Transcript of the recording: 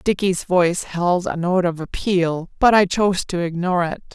Dickie's voice held a note of appeal, but I chose to ignore it.